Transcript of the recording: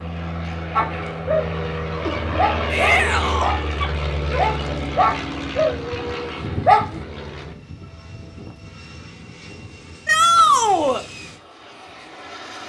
(no speech)